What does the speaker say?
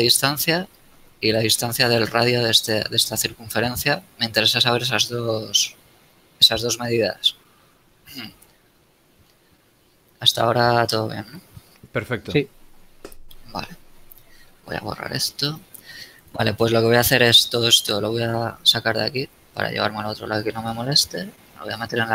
distancia y la distancia del radio de esta circunferencia. Me interesa saber esas dos medidas. Hasta ahora todo bien, ¿no? Perfecto. Sí. Vale. Voy a borrar esto. Vale, pues lo que voy a hacer es todo esto lo voy a sacar de aquí para llevarme al otro lado que no me moleste. Lo voy a meter en la